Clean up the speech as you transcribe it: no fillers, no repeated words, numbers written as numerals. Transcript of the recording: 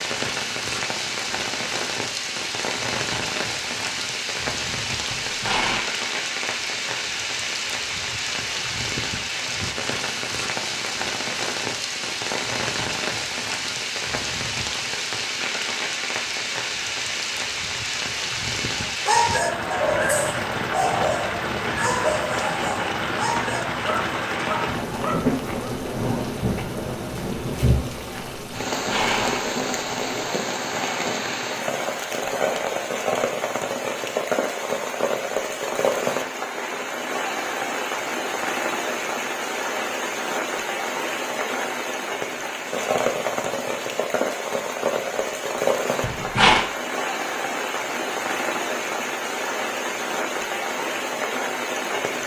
(no speech)